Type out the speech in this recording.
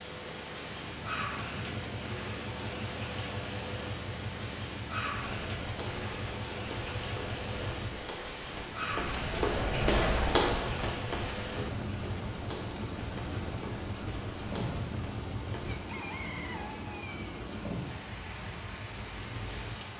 (no speech)